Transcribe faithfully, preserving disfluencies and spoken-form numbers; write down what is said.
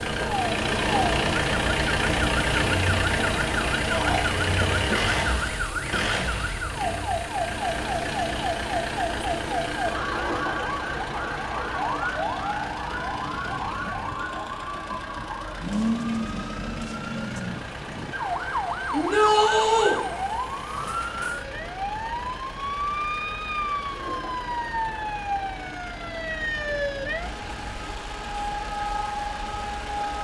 (no speech)